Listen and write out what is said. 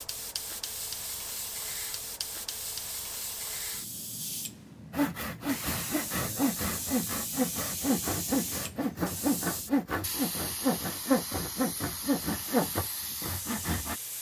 (no speech)